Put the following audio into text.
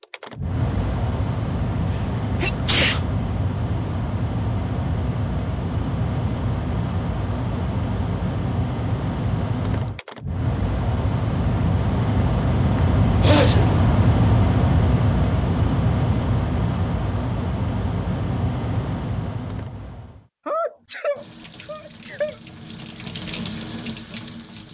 (no speech)